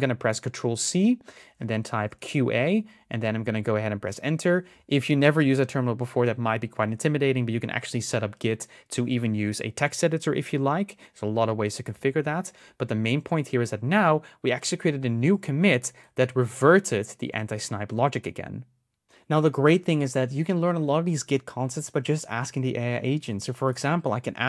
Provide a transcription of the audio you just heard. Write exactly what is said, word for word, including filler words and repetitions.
going to press Control C and then type Q A, and then I'm going to go ahead and press enter. If you never used a terminal before, that might be quite intimidating, but you can actually set up Git to even use a text editor if you like. There's a lot of ways to configure that, but the main point here is that now we actually created a new commit that reverted the anti-snipe logic again. Now, the great thing is that you can learn a lot of these Git concepts by just asking the A I agent. So for example, I can ask